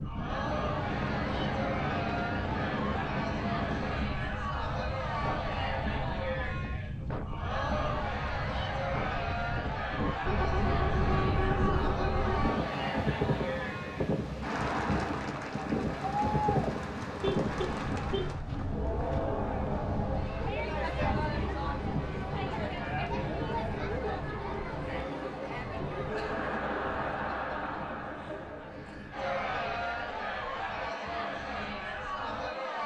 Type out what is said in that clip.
(no speech)